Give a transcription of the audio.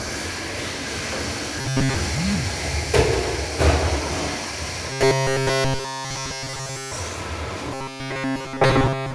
(no speech)